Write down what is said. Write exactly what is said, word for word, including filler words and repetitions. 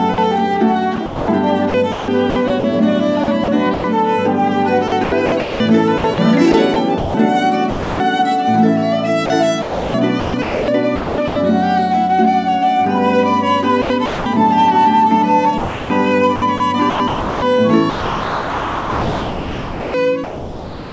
(no speech)